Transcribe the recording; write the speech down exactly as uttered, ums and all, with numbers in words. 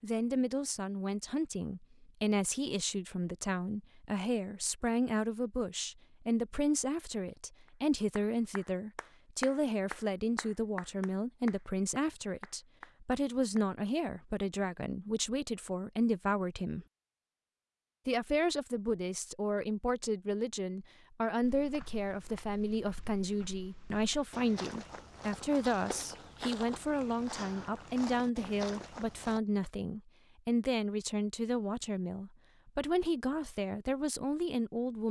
Then the middle son went hunting, and as he issued from the town, a hare sprang out of a bush, and the prince after it, and hither and thither, till the hare fled into the watermill, and the prince after it. But it was not a hare, but a dragon, which waited for and devoured him. The affairs of the Buddhist or imported religion are under the care of the family of Kanjuji. I shall find you. After thus, he went for a long time up and down the hill, but found nothing, and then returned to the watermill. But when he got there, there was only an old woman